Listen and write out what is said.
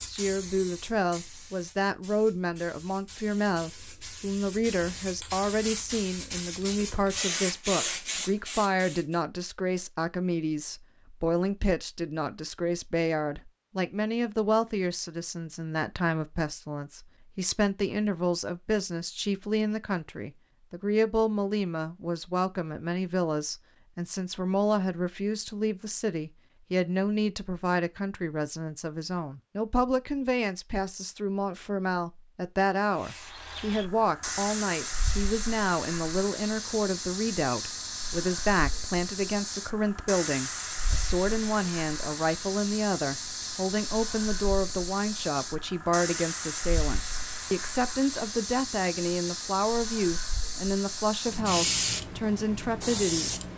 Sieur Boulatruelle was that road-mender of Montfermeil whom the reader has already seen in the gloomy parts of this book. Greek fire did not disgrace Archimedes. Boiling pitch did not disgrace Bayard. Like many of the wealthier citizens in that time of pestilence, he spent the intervals of business chiefly in the country. The agreeable Melema was welcome at many villas, and since Romola had refused to leave the city, he had no need to provide a country residence of his own. No public conveyance passes through Montfermeil at that hour. He had walked all night. He was now in the little inner court of the redoubt, with his back planted against the Corinthe building, a sword in one hand, a rifle in the other, holding open the door of the wine shop which he barred against assailants. The acceptance of the death agony in the flower of youth and in the flush of health turns intrepidity